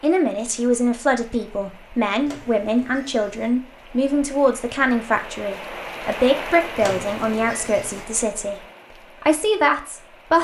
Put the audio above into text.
In a minute he was in a flood of people, men, women and children, moving towards the canning factory, a big brick building on the outskirts of the city. "I see that, but